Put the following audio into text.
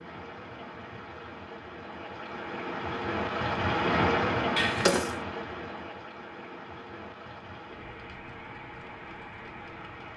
(no speech)